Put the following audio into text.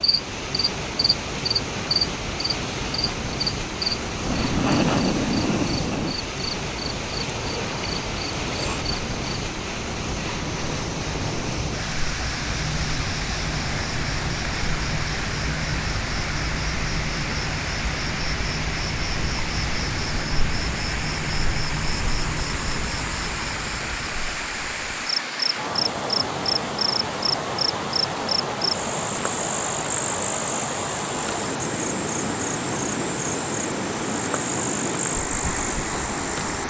(no speech)